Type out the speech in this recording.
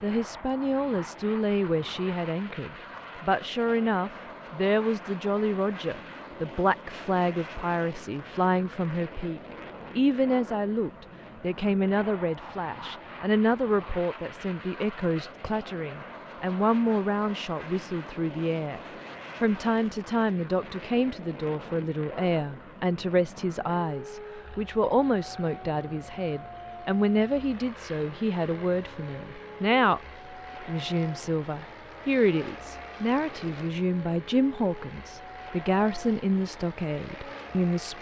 The Hispaniola still lay where she had anchored, but sure enough, there was the Jolly Roger, the black flag of piracy, flying from her peak. Even as I looked, there came another red flash, and another report that sent the echoes clattering, and one more round shot whistled through the air. From time to time the doctor came to the door for a little air, and to rest his eyes, which were almost smoked out of his head, and whenever he did so he had a word for me. "Now," resumed Silver, "here it is." Narrative resumed by Jim Hawkins. The Garrison in the Stockade. In the